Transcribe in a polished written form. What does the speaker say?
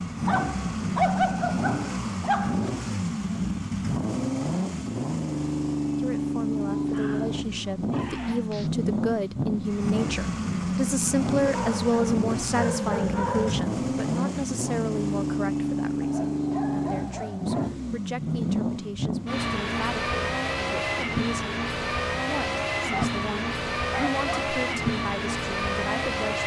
Formula for the relationship of the evil to the good in human nature. This is simpler as well as a more satisfying conclusion, but not necessarily more correct for that reason. And their dreams reject the interpretations most emphatically. What, says the one, you want to prove to me by this dream that I begrudge